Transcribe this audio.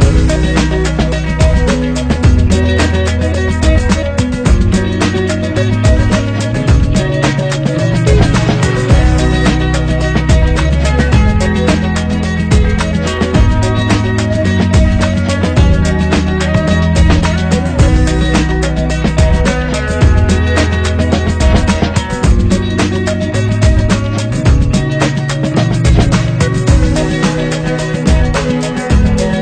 (no speech)